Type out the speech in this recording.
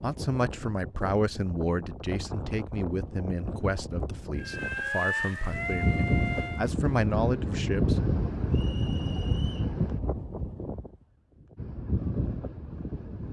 Not so much for my prowess in war did Jason take me with him in quest of the fleece, far from Clearview. As for my knowledge of ships,